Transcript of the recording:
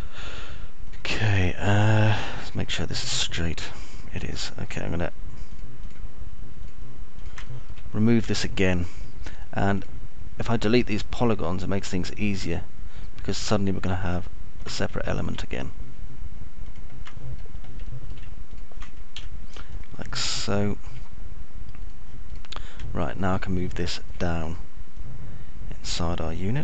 Okay, let's make sure this is straight. It is. Okay, I'm going to remove this again, and if I delete these polygons it makes things easier, because suddenly we're going to have a separate element again, like so. Right, now I can move this down inside our unit.